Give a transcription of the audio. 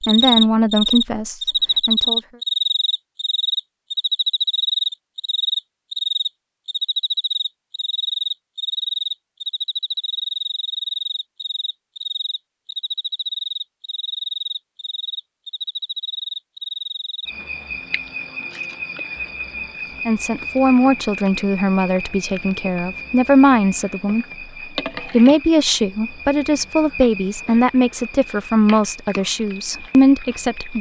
And then one of them confessed and told her. And sent 4 more children to her mother to be taken care of. "Never mind," said the woman. "It may be a shoe, but it is full of babies, and that makes it differ from most other shoes, except